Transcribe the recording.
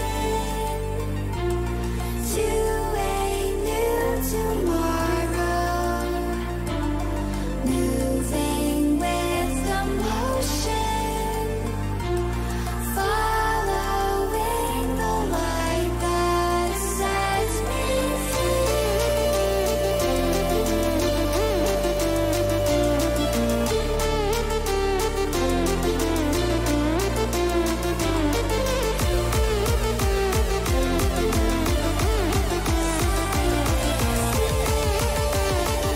(no speech)